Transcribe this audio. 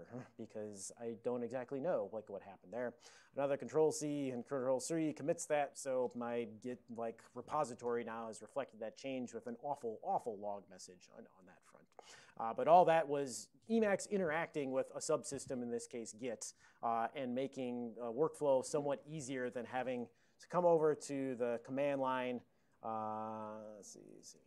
because I don't exactly know like what happened there. Another Control-C and Control-C commits that, so my Git repository now has reflected that change with an awful log message on that front. But all that was Emacs interacting with a subsystem, in this case Git, and making workflow somewhat easier than having to come over to the command line. Let's see.